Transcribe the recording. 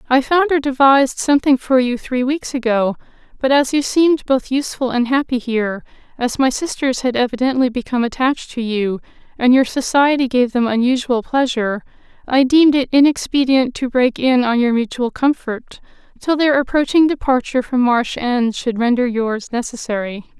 I found or devised something for you 3 weeks ago, but as you seemed both useful and happy here, as my sisters had evidently become attached to you, and your society gave them unusual pleasure, I deemed it inexpedient to break in on your mutual comfort, till their approaching departure from Marsh End should render yours necessary.